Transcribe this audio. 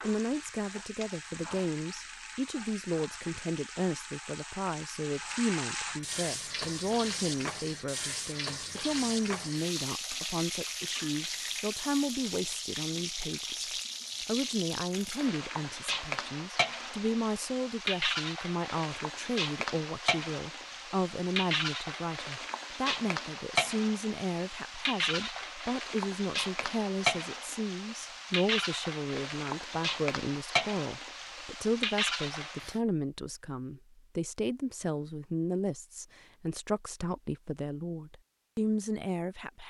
When the knights gathered together for the games, each of these lords contended earnestly for the prize so that he might be first, and draw on him the favour of his dame. If your mind is made up upon such issues, your time will be wasted on these pages. Originally I intended Anticipations to be my sole digression from my art or trade, or what you will, of an imaginative writer. That method assumes an air of haphazard, but it is not so careless as it seems. Nor was the chivalry of Nantes backward in this quarrel, but till the vespers of the tournament was come, they stayed themselves within the lists, and struck stoutly for their lord. Assumes an air of haphazard.